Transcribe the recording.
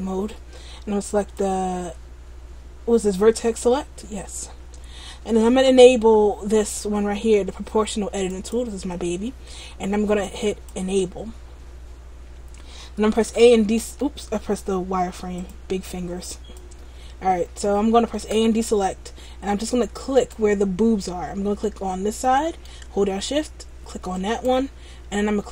mode, and I'm going to select the, was this vertex select? Yes. And then I'm going to enable this one right here, the proportional editing tool. This is my baby. And I'm going to hit enable. Then I'm going to press A and D. Oops, I pressed the wireframe. Big fingers. Alright, so I'm going to press A and D select. And I'm just going to click where the boobs are. I'm going to click on this side, hold down shift, click on that one, and then I'm going to